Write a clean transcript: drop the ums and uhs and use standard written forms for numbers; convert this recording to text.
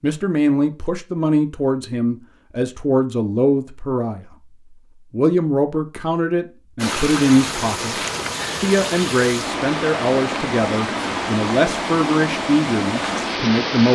Mr. Manley pushed the money towards him as towards a loathed pariah. William Roper counted it and put it in his pocket. Thea and Gray spent their hours together in a less feverish eagerness to make the most